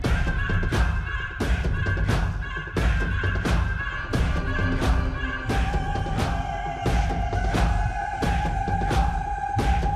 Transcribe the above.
(no speech)